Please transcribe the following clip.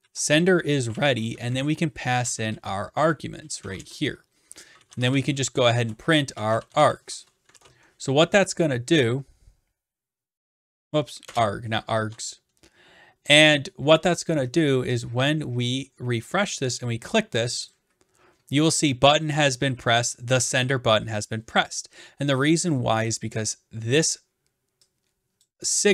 sender is ready, and then we can pass in our arguments right here. And then we can just go ahead and print our args. So what that's going to do, arg, not args. And what that's going to do is when we refresh this and we click this, you will see button has been pressed, the sender button has been pressed. And the reason why is because this signal